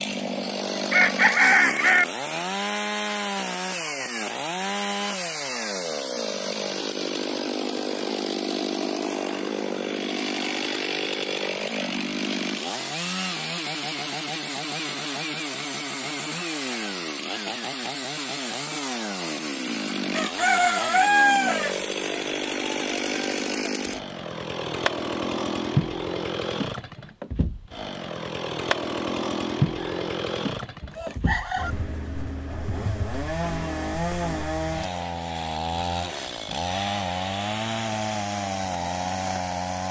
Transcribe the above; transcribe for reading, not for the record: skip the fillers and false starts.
(no speech)